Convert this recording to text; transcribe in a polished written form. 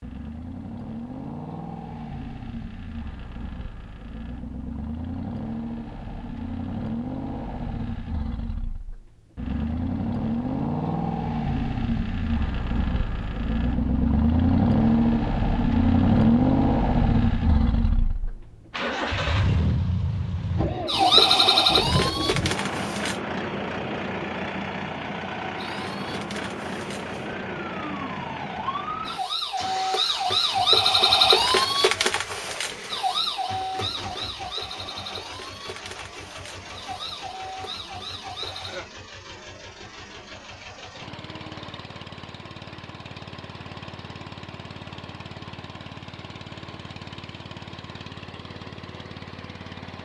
(no speech)